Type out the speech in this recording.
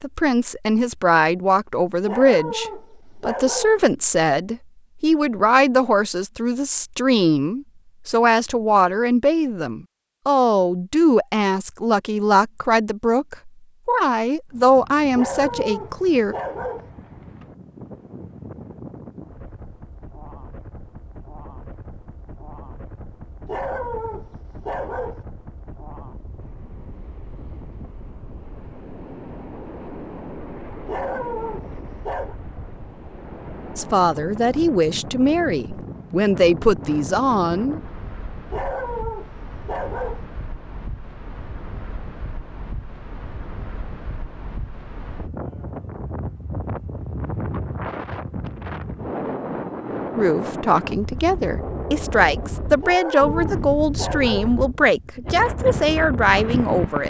The prince and his bride walked over the bridge, but the servant said he would ride the horses through the stream so as to water and bathe them. "Oh, do ask Lucky Luck," cried the brook, "for though I am such a clear father that he wished to marry. When they put these on, Roof talking together. Strikes, the bridge over the gold stream will break just as they are driving over it.